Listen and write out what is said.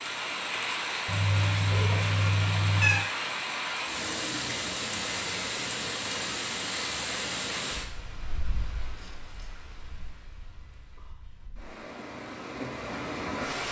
(no speech)